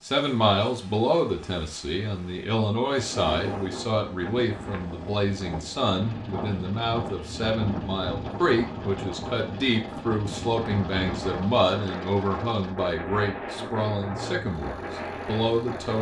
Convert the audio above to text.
7 miles below the Tennessee, on the Illinois side, we sought relief from the blazing sun within the mouth of 7 Mile Creek, which is cut deep through sloping banks of mud and overhung by great sprawling sycamores. Below the